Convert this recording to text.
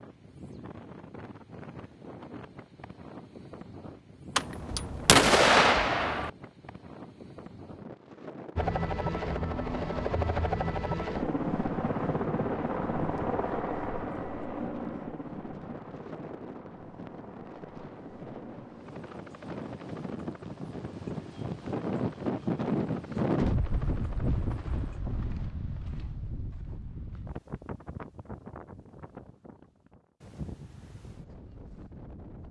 (no speech)